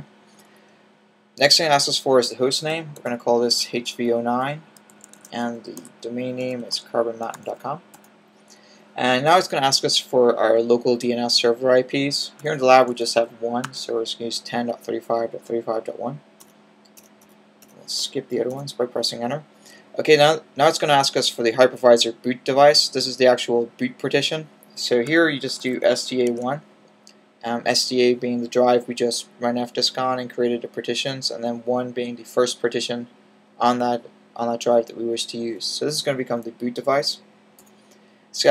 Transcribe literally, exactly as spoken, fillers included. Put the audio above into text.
Next thing it asks us for is the host name. We're going to call this H V O nine, and the domain name is carbon mountain dot com. And now it's going to ask us for our local D N S server I Ps. Here in the lab we just have one, so we're just going to use ten dot thirty-five dot thirty-five dot one. Let's skip the other ones by pressing enter. Okay, now, now it's going to ask us for the hypervisor boot device. This is the actual boot partition. So here you just do S D A one. Um, S D A being the drive we just ran F disk on and created the partitions, and then one being the first partition on that on that drive that we wish to use. So this is going to become the boot device.